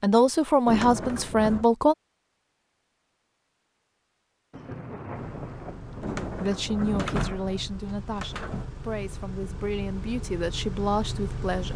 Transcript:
And also for my husband's friend Balkon. That she knew his relation to Natasha. Praise from this brilliant beauty that she blushed with pleasure.